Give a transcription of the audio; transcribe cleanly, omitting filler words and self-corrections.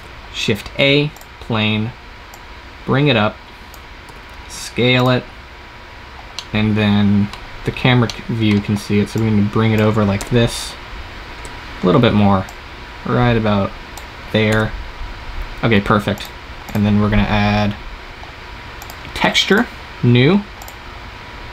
Shift A, plane, bring it up, scale it, and then the camera view can see it, so we're going to bring it over like this, a little bit more, right about there. Okay, perfect. And then we're going to add texture, new,